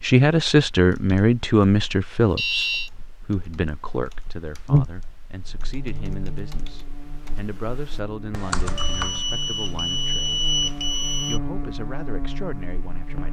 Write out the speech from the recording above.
She had a sister married to a Mr. Phillips, who had been a clerk to their father and succeeded him in the business, and a brother settled in London in a respectable line of trade. Your hope is a rather extraordinary one after my